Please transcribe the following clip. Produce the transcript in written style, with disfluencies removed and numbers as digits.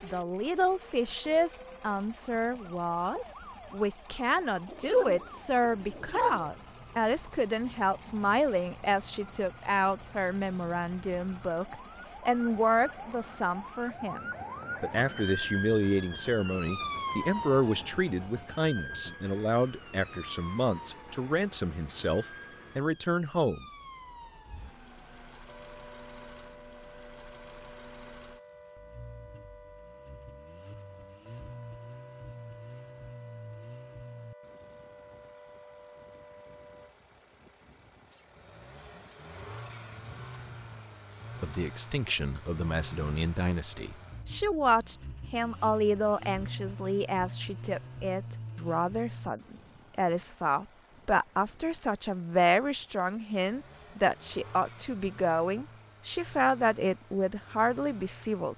The little fish's answer was, "We cannot do it, sir, because..." Alice couldn't help smiling as she took out her memorandum book and worked the sum for him. But after this humiliating ceremony, the emperor was treated with kindness and allowed, after some months, to ransom himself and return home. Of the extinction of the Macedonian dynasty. She watched him a little anxiously as she took it. Rather sudden, Alice thought, but after such a very strong hint that she ought to be going, she felt that it would hardly be civil